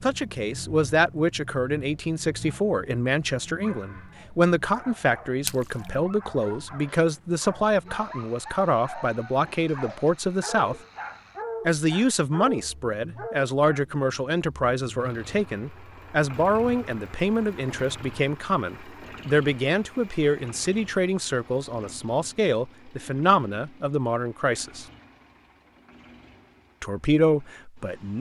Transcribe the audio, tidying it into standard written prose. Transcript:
Such a case was that which occurred in 1864 in Manchester, England, when the cotton factories were compelled to close because the supply of cotton was cut off by the blockade of the ports of the South. As the use of money spread, as larger commercial enterprises were undertaken, as borrowing and the payment of interest became common, there began to appear in city trading circles on a small scale the phenomena of the modern crisis. Torpedo, but